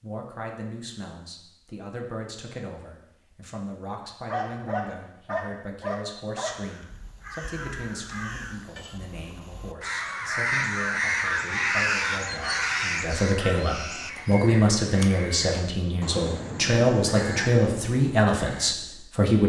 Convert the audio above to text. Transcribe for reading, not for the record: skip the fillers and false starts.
More cried the new smells. The other birds took it over, and from the rocks by the Waingunga he heard Bagheera's hoarse scream, something between the scream of an eagle and the neighing of a horse. The second year after the great fight of Red Dog and the death of Akela, Mowgli must have been nearly 17 years old. The trail was like the trail of 3 elephants, for he would